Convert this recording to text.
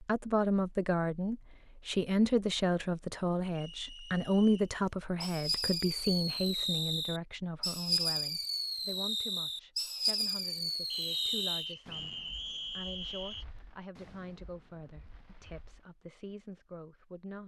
At the bottom of the garden, she entered the shelter of the tall hedge, and only the top of her head could be seen hastening in the direction of her own dwelling. They want too much. 750 is too large a sum. And in short, I have declined to go further. Tips of the season's growth would not